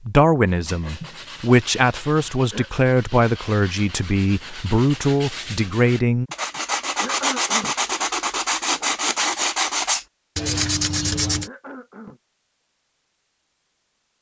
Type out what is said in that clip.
Darwinism, which at first was declared by the clergy to be brutal, degrading,